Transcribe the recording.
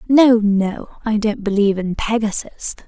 No, I don't believe in Pegasus.